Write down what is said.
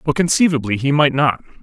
but conceivably he might not.